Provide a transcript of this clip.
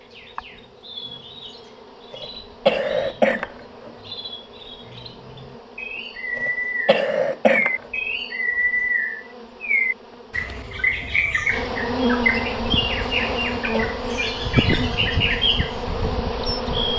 (no speech)